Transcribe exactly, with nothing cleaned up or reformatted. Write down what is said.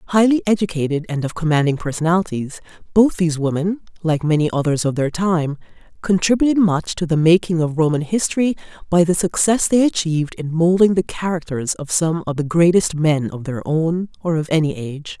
Highly educated and of commanding personalities, both these women, like many others of their time, contributed much to the making of Roman history by the success they achieved in molding the characters of some of the greatest men of their own or of any age.